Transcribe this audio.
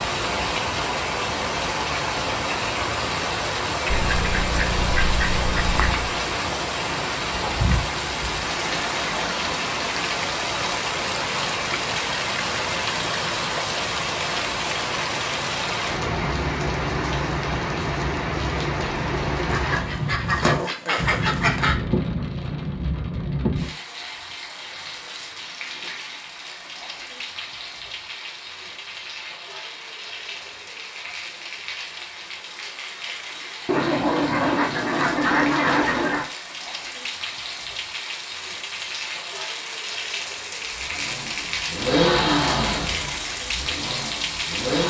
(no speech)